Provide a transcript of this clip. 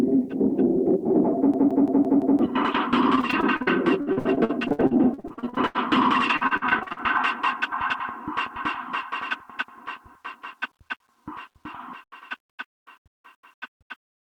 (no speech)